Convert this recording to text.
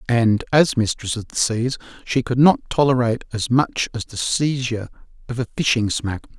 and as Mistress of the Seas, she could not tolerate as much as the seizure of a fishing smack.